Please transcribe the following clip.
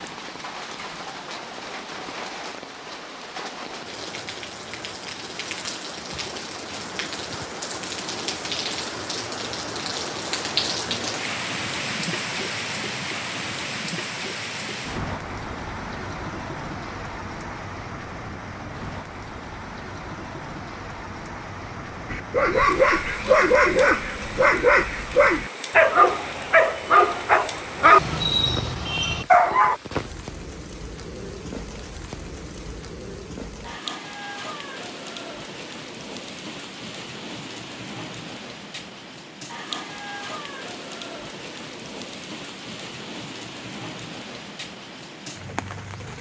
(no speech)